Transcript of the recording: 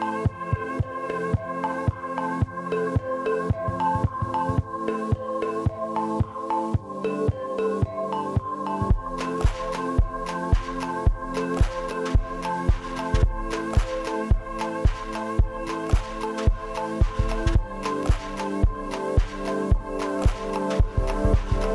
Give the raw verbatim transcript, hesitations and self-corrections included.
(no speech)